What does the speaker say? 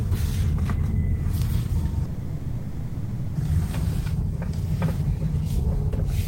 (no speech)